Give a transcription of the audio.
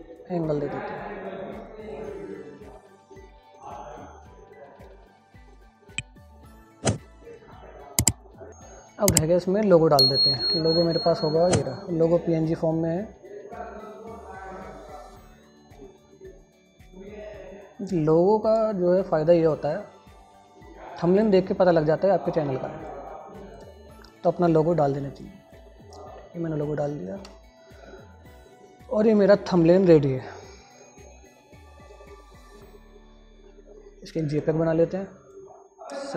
Angle दे देते हैं। अब रह गया इसमें लोगो डाल देते हैं। लोगो मेरे पास होगा, ये रहा लोगो PNG फॉर्म में है। लोगो का जो है फ़ायदा ये होता है, थंबनेल देख के पता लग जाता है आपके चैनल का है, तो अपना लोगो डाल देना चाहिए। ये मैंने लोगो डाल दिया और ये मेरा थंबनेल रेडी है। इसके JPEG बना लेते हैं।